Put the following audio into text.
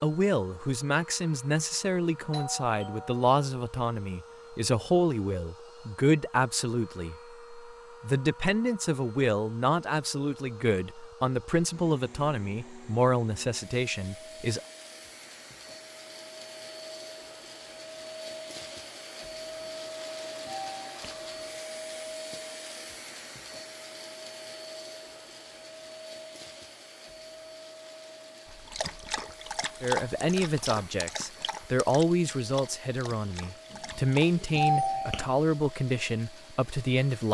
A will whose maxims necessarily coincide with the laws of autonomy is a holy will, good absolutely. The dependence of a will not absolutely good on the principle of autonomy, moral necessitation, is of any of its objects, there always results heteronomy, to maintain a tolerable condition up to the end of life.